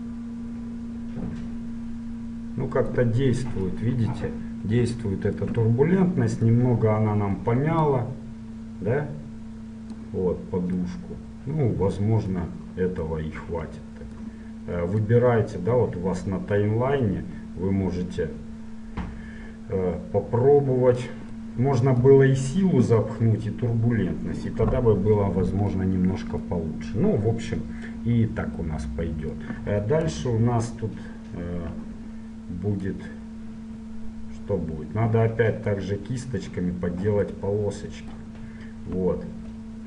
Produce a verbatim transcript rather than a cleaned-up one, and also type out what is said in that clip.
Ну, как-то действует, видите? Действует эта турбулентность. Немного она нам помяла, да? Вот, подушку. Ну, возможно, этого и хватит. Выбирайте, да, вот у вас на таймлайне вы можете э, попробовать. Можно было и силу запхнуть, и турбулентность, и тогда бы было, возможно, немножко получше. Ну, в общем, и так у нас пойдет. Э, дальше у нас тут э, будет, что будет? Надо опять также кисточками поделать полосочки. Вот.